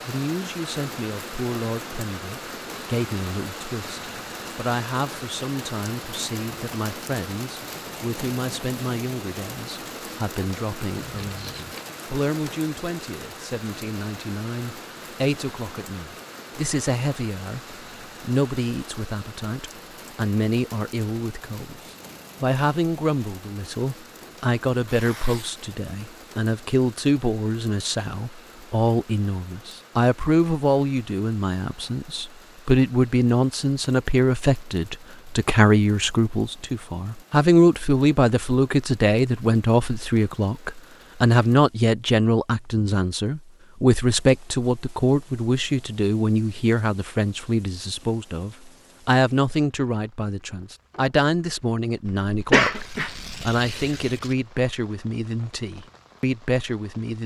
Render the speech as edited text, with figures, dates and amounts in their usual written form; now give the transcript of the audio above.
The news you sent me of poor Lord Pembroke gave me a little twist, but I have for some time perceived that my friends, with whom I spent my younger days, have been dropping around. Palermo, June 20th, 1799, 8 o'clock at night. This is a heavy hour. Nobody eats with appetite, and many are ill with colds. By having grumbled a little, I got a better post today, and have killed 2 boars and a sow, all enormous. I approve of all you do in my absence, but it would be nonsense and appear affected to carry your scruples too far. Having wrote fully by the felucca today that went off at 3 o'clock, and have not yet General Acton's answer, with respect to what the court would wish you to do when you hear how the French fleet is disposed of, I have nothing to write by the translation. I dined this morning at 9 o'clock, and I think it agreed better with me than tea.